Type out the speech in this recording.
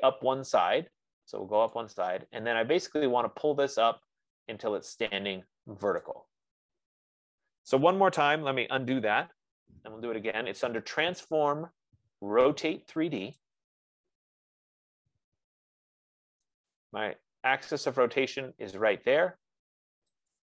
up one side. So we'll go up one side. And then I basically want to pull this up until it's standing vertical. So one more time, let me undo that. And we'll do it again. It's under Transform, Rotate 3D. My axis of rotation is right there.